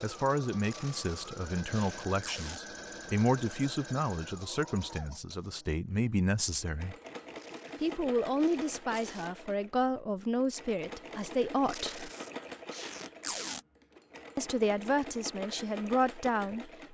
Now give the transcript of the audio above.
as far as it may consist of internal collections. A more diffusive knowledge of the circumstances of the state may be necessary. People will only despise her for a girl of no spirit, as they ought. As to the advertisement she had brought down,